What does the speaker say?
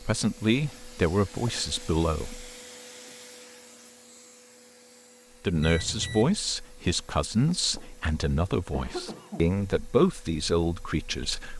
Presently, there were voices below. The nurse's voice, his cousin's, and another voice, saying that both these old creatures